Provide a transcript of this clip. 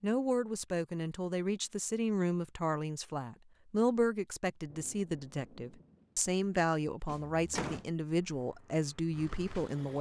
No word was spoken until they reached the sitting room of Tarlene's flat. Milburgh expected to see the detective. Same value upon the rights of the individual as do you people in the